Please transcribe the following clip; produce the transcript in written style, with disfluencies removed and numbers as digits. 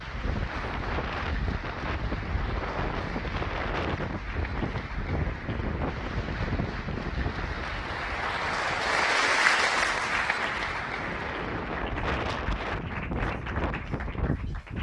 (no speech)